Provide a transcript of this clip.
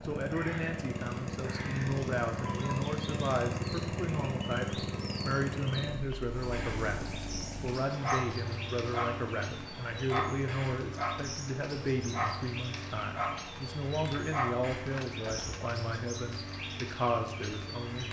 So Edward and Nancy found themselves singled out, and Leonore survives the perfectly normal type, married to a man who is rather like a rat. Well, Rodney Bacon is rather like a rabbit, and I hear that Leonore is expected to have a baby in 3 months' time. It's no longer in the all tales where I shall find my heaven, because there is only